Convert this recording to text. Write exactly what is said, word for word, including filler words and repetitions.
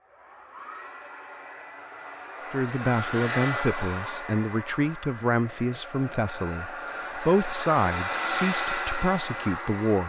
After the battle of Amphipolis and the retreat of Ramphias from Thessaly, both sides ceased to prosecute the war.